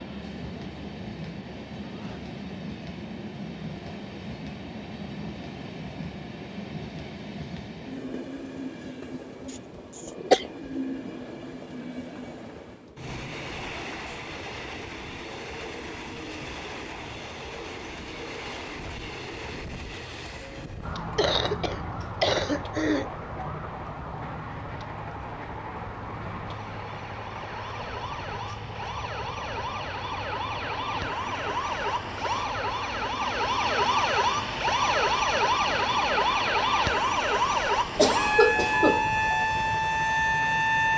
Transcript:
(no speech)